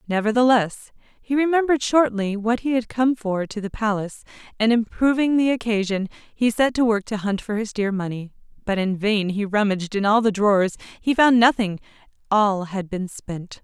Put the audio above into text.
Nevertheless, he remembered shortly what he had come for to the palace, and improving the occasion, he set to work to hunt for his dear money. But in vain he rummaged in all the drawers, he found nothing, all had been spent.